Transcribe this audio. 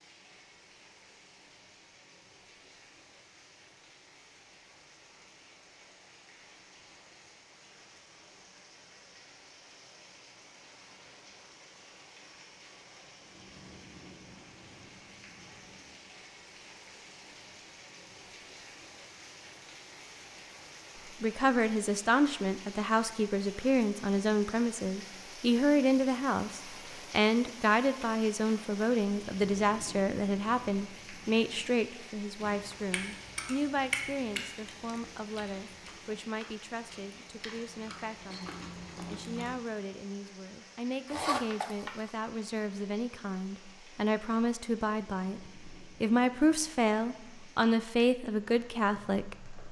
Recovered his astonishment at the housekeeper's appearance on his own premises, he hurried into the house, and, guided by his own forebodings of the disaster that had happened, made straight for his wife's room. He knew by experience the form of letter which might be trusted to produce an effect on him, and she now wrote it in these words: "I make this engagement without reserves of any kind, and I promise to abide by it. If my proofs fail, on the faith of a good Catholic,